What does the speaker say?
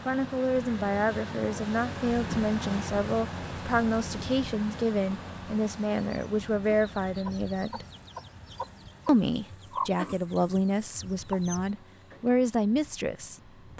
Chroniclers and biographers have not failed to mention several prognostications given in this manner, which were verified in the event. "Tell me, jacket of loveliness," whispered Nod, "where is thy mistress?